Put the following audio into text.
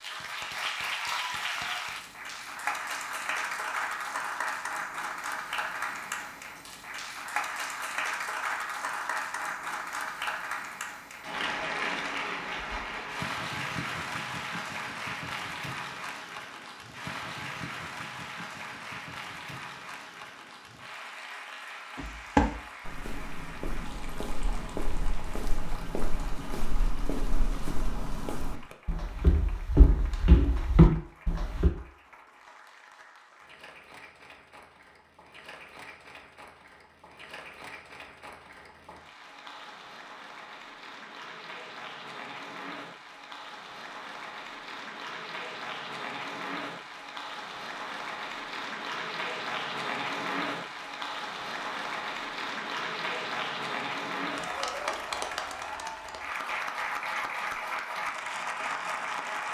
(no speech)